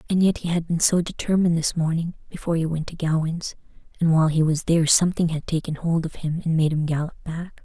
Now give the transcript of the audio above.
And yet he had been so determined this morning, before he went to Gowans, and while he was there something had taken hold of him and made him gallop back.